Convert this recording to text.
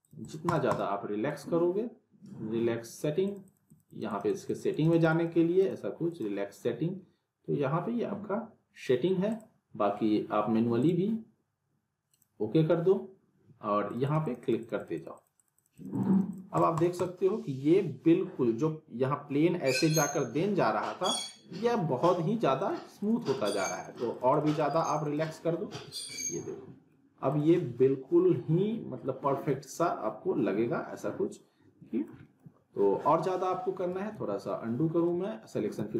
जितना ज़्यादा आप रिलैक्स करोगे, रिलैक्स सेटिंग, यहाँ पे इसके सेटिंग में जाने के लिए ऐसा कुछ रिलैक्स सेटिंग, तो यहाँ पे ये आपका सेटिंग है। बाकी आप मैनुअली भी ओके कर दो और यहाँ पे क्लिक करते जाओ। अब आप देख सकते हो कि ये बिल्कुल जो यहाँ प्लेन ऐसे जाकर देन जा रहा था, यह बहुत ही ज़्यादा स्मूथ होता जा रहा है। तो और भी ज़्यादा आप रिलैक्स कर दो, ये देखो अब ये बिल्कुल ही मतलब परफेक्ट सा आपको लगेगा ऐसा कुछ। ठीक, तो और ज़्यादा आपको करना है, थोड़ा सा अंडू करूँ मैं, सिलेक्शन